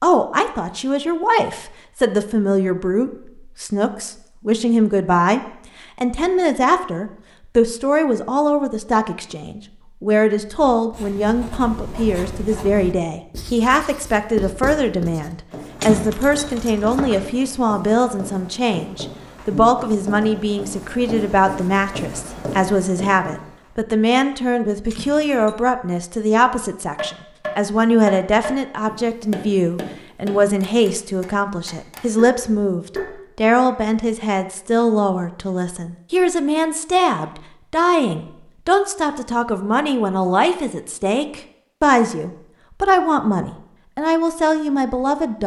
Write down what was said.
"Oh, I thought she was your wife," said the familiar brute, Snooks, wishing him goodbye. And 10 minutes after, the story was all over the stock exchange, where it is told when young Pump appears to this very day. He half expected a further demand, as the purse contained only a few small bills and some change, the bulk of his money being secreted about the mattress, as was his habit. But the man turned with peculiar abruptness to the opposite section, as one who had a definite object in view and was in haste to accomplish it. His lips moved. Darrell bent his head still lower to listen. "Here is a man stabbed, dying. Don't stop to talk of money when a life is at stake." "Buys you. But I want money, and I will sell you my beloved